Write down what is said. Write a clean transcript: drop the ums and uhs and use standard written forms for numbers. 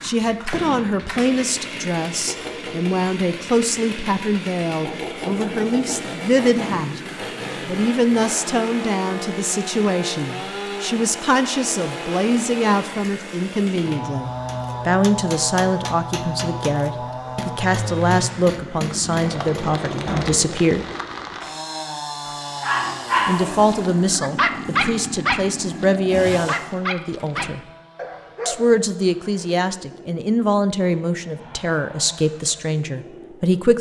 She had put on her plainest dress and wound a closely patterned veil over her least vivid hat. But even thus toned down to the situation, she was conscious of blazing out from it inconveniently. Bowing to the silent occupants of the garret, he cast a last look upon the signs of their poverty and disappeared. In default of a missal, the priest had placed his breviary on a corner of the altar. The words of the ecclesiastic, an involuntary motion of terror escaped the stranger, but he quickly